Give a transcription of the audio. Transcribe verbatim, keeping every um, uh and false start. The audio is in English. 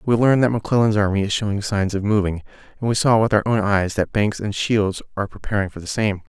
We learned that McClellan's army is showing signs of moving, and we saw with our own eyes that Banks and Shields are preparing for the same.